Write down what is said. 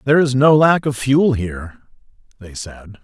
"There is no lack of fuel here," they said.